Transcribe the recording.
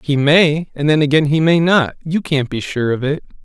He may, and then again he may not. You can't be sure of it.